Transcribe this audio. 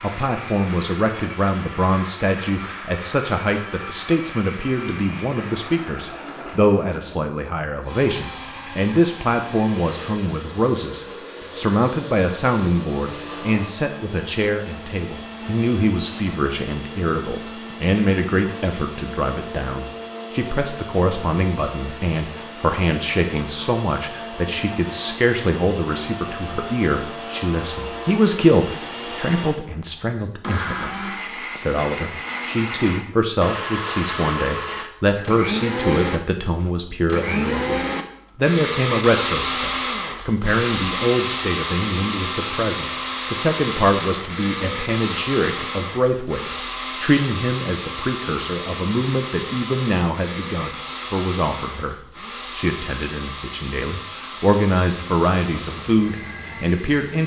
A platform was erected round the bronze statue at such a height that the statesman appeared to be one of the speakers, though at a slightly higher elevation, and this platform was hung with roses, surmounted by a sounding board, and set with a chair and table. He knew he was feverish and irritable, and made a great effort to drive it down. She pressed the corresponding button, and, her hands shaking so much that she could scarcely hold the receiver to her ear, she listened. "He was killed, trampled and strangled instantly," said Oliver. She, too, herself would cease one day. Let her see to it that the tone was pure and noble. Then there came a retrospect, comparing the old state of England with the present. The second part was to be a panegyric of Braithwaite, treating him as the precursor of a movement that even now had begun, or was offered her. She attended in the kitchen daily, organized varieties of food, and appeared